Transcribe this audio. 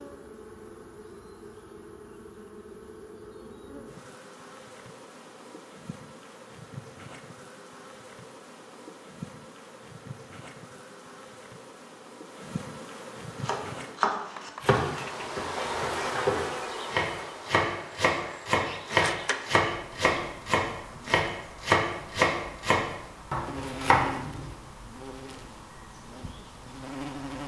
(no speech)